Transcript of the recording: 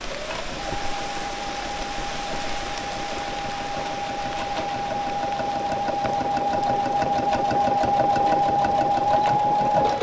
(no speech)